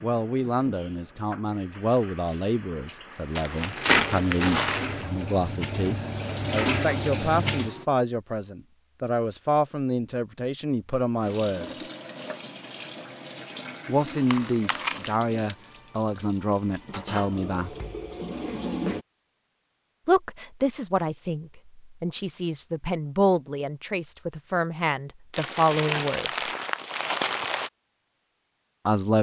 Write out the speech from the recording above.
Well, we landowners can't manage well with our labourers, said Levin, handing him a glass of tea. I respect your past and despise your present. That I was far from the interpretation you put on my words. What induced Darya Alexandrovna to tell me that? Look, this is what I think. And she seized the pen boldly and traced with a firm hand the following words. As